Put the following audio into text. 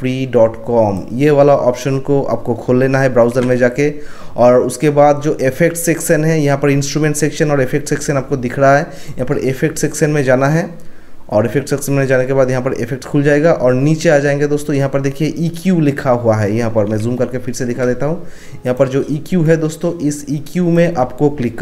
free.com ये वाला option को आपको खोल लेना है ब्राउज़र में जाके। और उसके बाद जो इफेक्ट सेक्शन है, यहाँ पर इंस्ट्रूमेंट सेक्शन और इफेक्ट सेक्शन आपको दिख रहा है, यहाँ पर इफेक्ट सेक्शन में जाना है और इफेक्ट सेक्शन में जाने के बाद यहाँ पर इफेक्ट खुल जाएगा और नीचे आ जाएंगे दोस्तों। यहाँ पर देखिए EQ लिखा हुआ है, यहाँ पर मैं जूम करके फिर से दिखा देता हूँ। यहाँ पर जो EQ है दोस्तों, इस EQ में आपको क्लिक